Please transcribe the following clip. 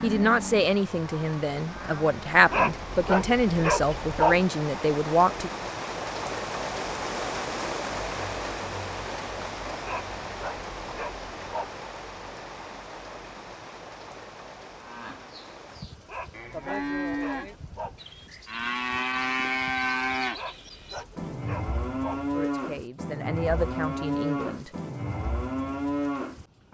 He did not say anything to him then of what had happened, but contented himself with arranging that they would walk together. For its caves than any other county in England.